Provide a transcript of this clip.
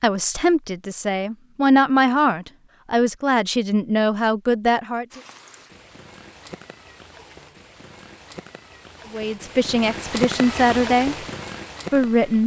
I was tempted to say, "Why not my heart?" I was glad she didn't know how good that heart did. Wade's fishing expedition Saturday. Written